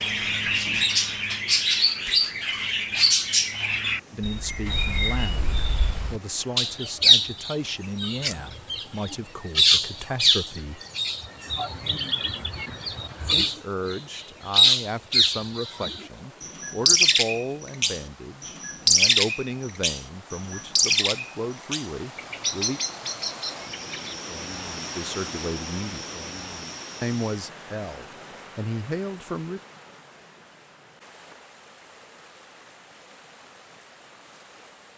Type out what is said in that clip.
In speaking loud, or the slightest agitation in the air might have caused a catastrophe. This urged, I, after some reflection, ordered a bowl and bandage, and opening a vein from which the blood flowed freely, relieved the circulating medium. His name was L, and he hailed from Richmond.